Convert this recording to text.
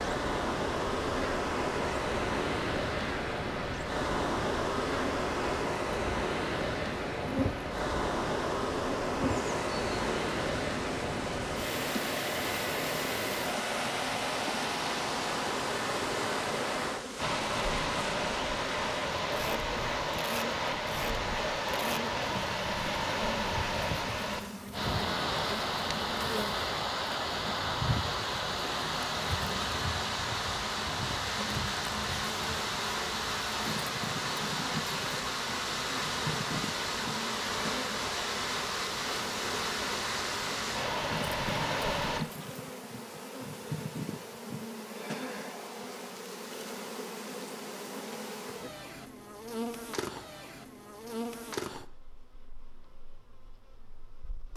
(no speech)